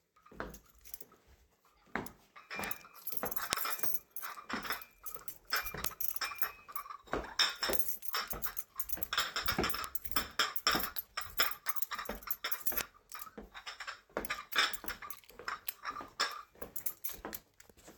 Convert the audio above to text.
(no speech)